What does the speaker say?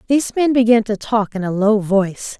These men began to talk in a low voice.